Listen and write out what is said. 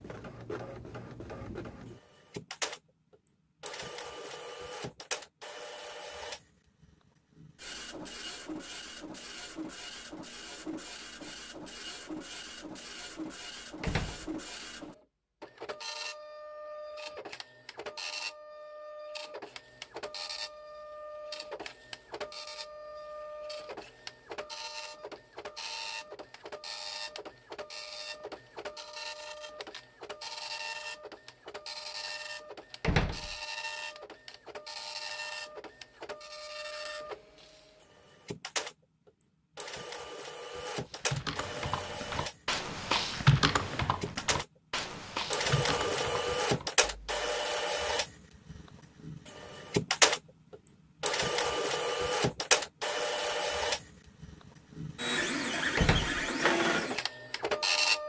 (no speech)